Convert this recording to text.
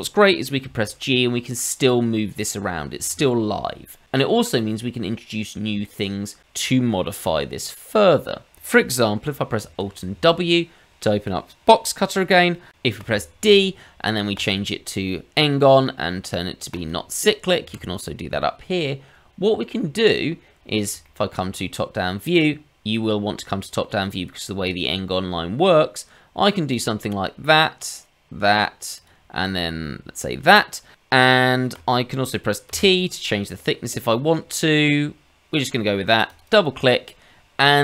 What's great is we can press G and we can still move this around. It's still live. And it also means we can introduce new things to modify this further. For example, if I press Alt and W to open up Box Cutter again, if we press D and then we change it to Engon and turn it to be not cyclic, you can also do that up here. What we can do is, if I come to top-down view, you will want to come to top-down view because of the way the Engon line works. I can do something like that, and then let's say that. And I can also press T to change the thickness if I want to. We're just going to go with that. Double click, and